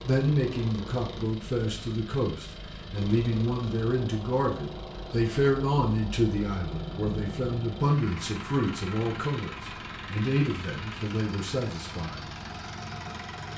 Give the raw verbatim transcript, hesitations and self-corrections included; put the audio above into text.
Then making the cockboat fast to the coast, and leaving one therein to guard it, they fared on into the island, where they found abundance of fruits of all colors, and ate of them till they were satisfied.